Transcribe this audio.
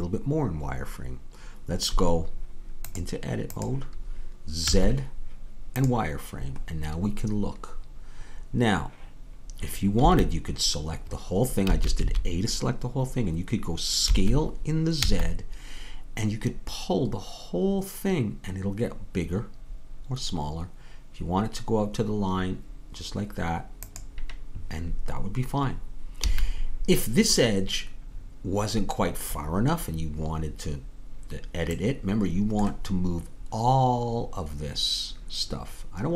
a little bit more in wireframe. Let's go into edit mode, Z and wireframe, and now we can look. Now if you wanted, you could select the whole thing. I just did A to select the whole thing, and you could go scale in the Z and you could pull the whole thing and it'll get bigger or smaller. If you want it to go out to the line just like that, and that would be fine. If this edge wasn't quite far enough and you wanted to edit it, remember you want to move all of this stuff. I don't